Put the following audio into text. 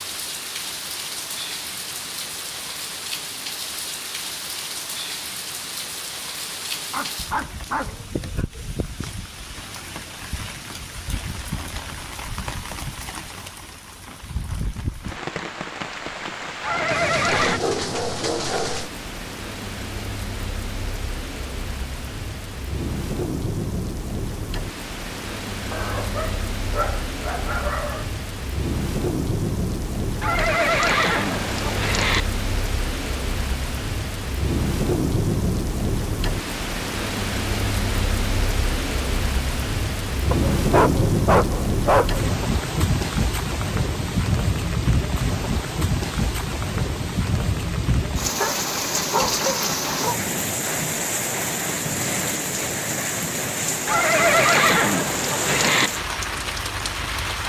(no speech)